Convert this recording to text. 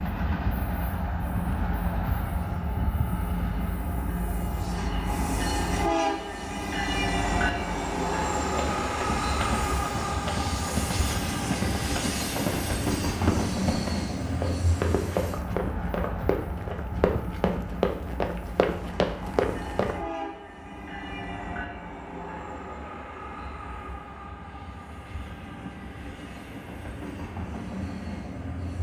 (no speech)